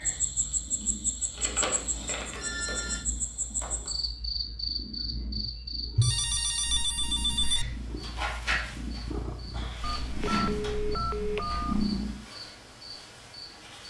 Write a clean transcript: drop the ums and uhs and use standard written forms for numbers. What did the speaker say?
(no speech)